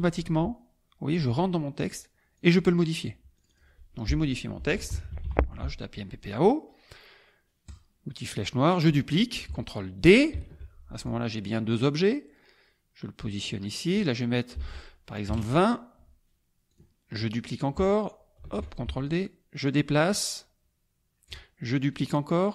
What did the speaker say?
automatiquement, vous voyez, je rentre dans mon texte et je peux le modifier. Donc je vais modifier mon texte, voilà, je tape IMPPAO, outil flèche noire, je duplique, CTRL D, à ce moment-là j'ai bien 2 objets, je le positionne ici, là je vais mettre par exemple 20, je duplique encore, hop, CTRL D, je déplace, je duplique encore,